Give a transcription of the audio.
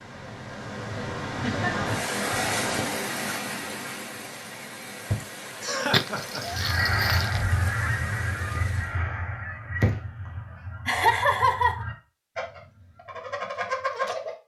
(no speech)